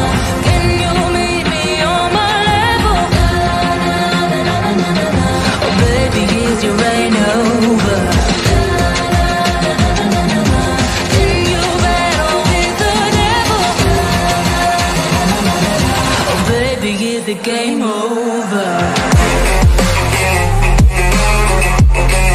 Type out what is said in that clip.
The game over.